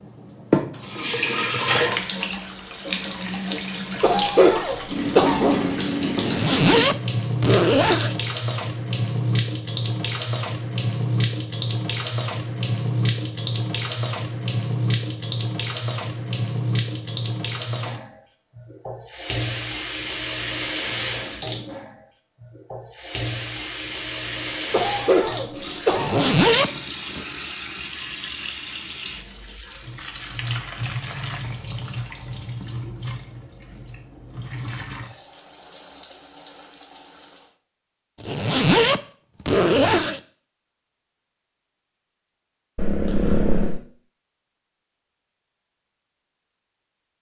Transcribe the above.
(no speech)